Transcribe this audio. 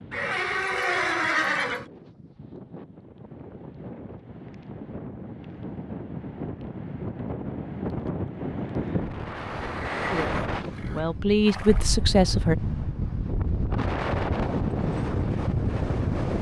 Well pleased with the success of her